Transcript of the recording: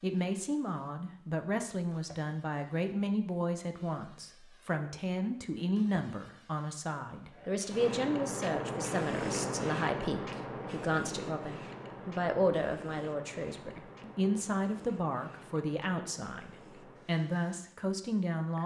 It may seem odd, but wrestling was done by a great many boys at once, from 10 to any number on a side. There is to be a general search for seminarists on the High Peak. He glanced at Robin. By order of my Lord Shrewsbury. Inside of the bark for the outside, and thus coasting down long